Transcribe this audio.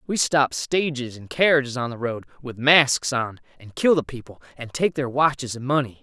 We stop stages and carriages on the road with masks on and kill the people and take their watches and money.